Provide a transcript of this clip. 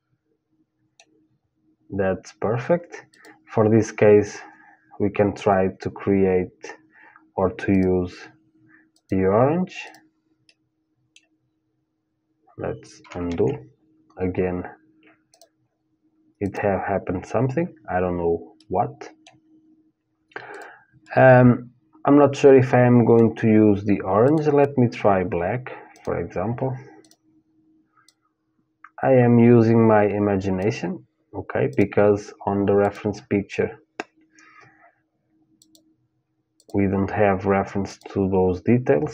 That's perfect. For this case, we can try to create or to use the orange. Let's undo again. It have happened something, I don't know what. I'm not sure if I am going to use the orange. Let me try black, for example. I am using my imagination, okay, because on the reference picture we don't have reference to those details.